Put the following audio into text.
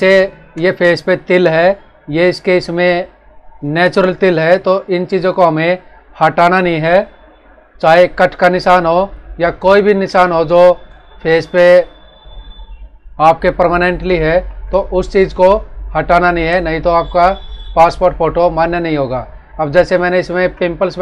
ये फेस पे तिल है, ये इसके इसमें नेचुरल तिल है, तो इन चीज़ों को हमें हटाना नहीं है। चाहे कट का निशान हो या कोई भी निशान हो जो फेस पे आपके परमानेंटली है, तो उस चीज़ को हटाना नहीं है, नहीं तो आपका पासपोर्ट फ़ोटो मान्य नहीं होगा। अब जैसे मैंने इसमें पिंपल्स